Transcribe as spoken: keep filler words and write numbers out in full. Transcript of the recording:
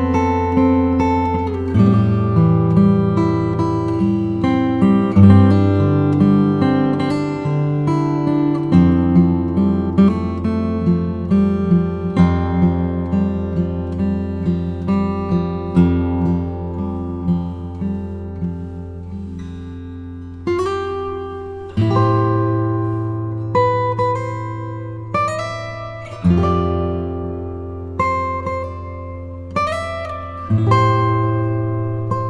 (no speech)